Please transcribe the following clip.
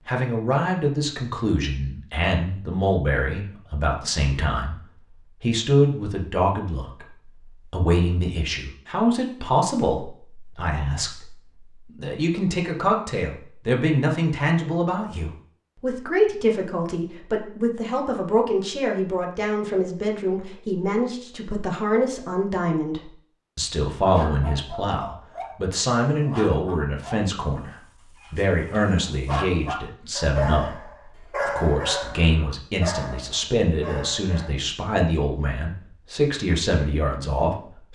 Having arrived at this conclusion, and the mulberry about the same time, he stood with a dogged look, awaiting the issue. "How is it possible?" I asked. "That you can take a cocktail, there being nothing tangible about you." With great difficulty, but with the help of a broken chair he brought down from his bedroom, he managed to put the harness on Diamond. Still following his plow, but Simon and Bill were in a fence corner, very earnestly engaged at 7-Up. Of course, the game was instantly suspended as soon as they spied the old man, 60 or 70 yards off,